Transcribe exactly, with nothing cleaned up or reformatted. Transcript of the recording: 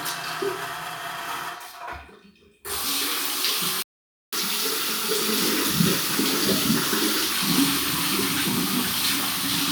(no speech)